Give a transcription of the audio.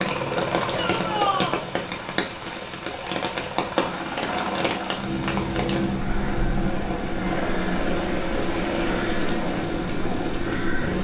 (no speech)